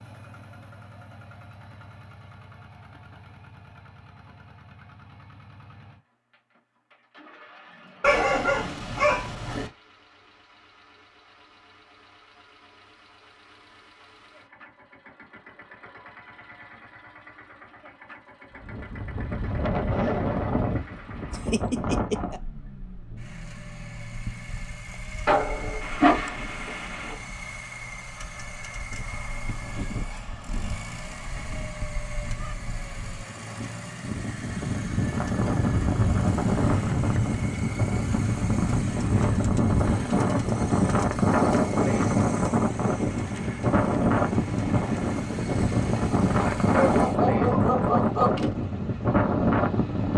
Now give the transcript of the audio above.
(no speech)